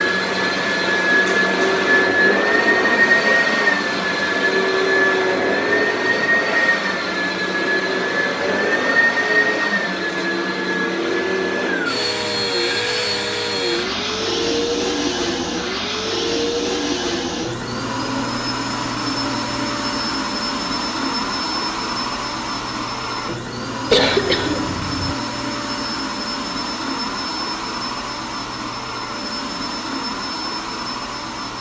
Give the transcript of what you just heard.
(no speech)